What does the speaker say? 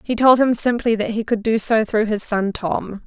He told him simply that he could do so through his son Tom.